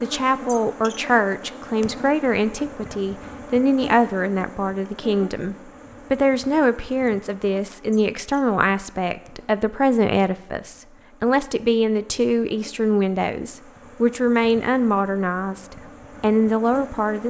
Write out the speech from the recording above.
The chapel or church claims greater antiquity than any other in that part of the kingdom, but there is no appearance of this in the external aspect of the present edifice, unless it be in the 2 eastern windows, which remain unmodernized, and in the lower part of the